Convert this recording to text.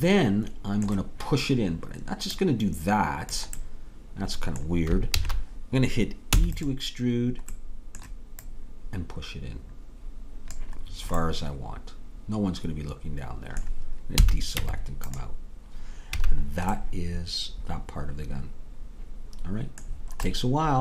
Then I'm going to push it in, but I'm not just going to do that. That's kind of weird. I'm going to hit E to extrude and push it in as far as I want. No one's going to be looking down there. I'm going to deselect and come out. And that is that part of the gun. All right, takes a while.